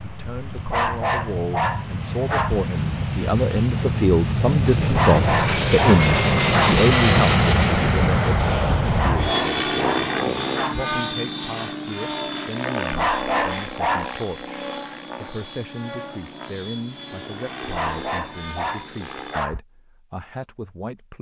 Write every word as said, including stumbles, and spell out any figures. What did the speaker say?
He turned the corner of the wall and saw before him at the other end of the field, some distance off, the inn, the only house within a hedge of the field. Walking Kate passed through it, then beyond, then the second porch. The procession decreased therein, like a reptile entering his retreat, cried, a hat with white plumes